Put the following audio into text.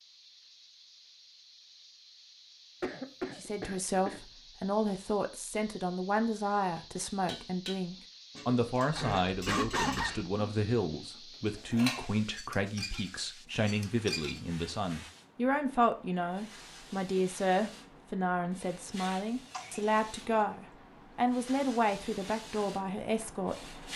she said to herself, and all her thoughts centred on the one desire to smoke and drink. On the far side of the open stood one of the hills, with 2 quaint craggy peaks shining vividly in the sun. Your own fault, you know, my dear sir, Fanarin said, smiling. Was allowed to go, and was led away through the back door by her escort,